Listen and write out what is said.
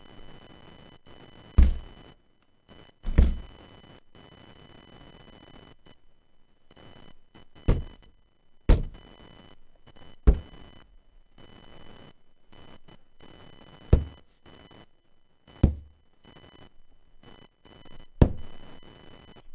(no speech)